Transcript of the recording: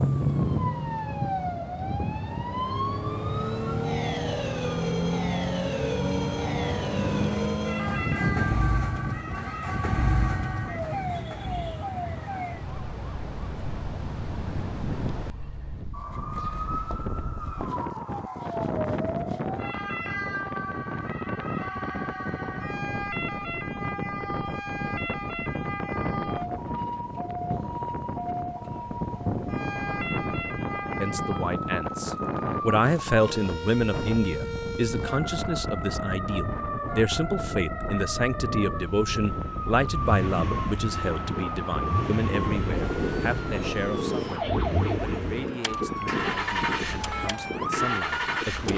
Against the white ants. What I have felt in the women of India is the consciousness of this ideal, their simple faith in the sanctity of devotion, lighted by love which is held to be divine. Women everywhere have their share of suffering, but it radiates through the ideal as it becomes sunlight, a creative